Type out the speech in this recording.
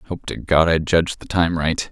Hope to God I judged the time right.